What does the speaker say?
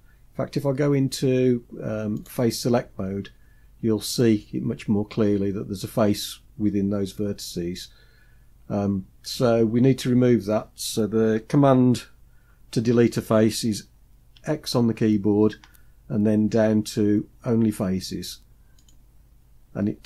In fact, if I go into face select mode, you'll see it much more clearly that there's a face within those vertices. So we need to remove that. So the command to delete a face is X on the keyboard and then down to only faces, and it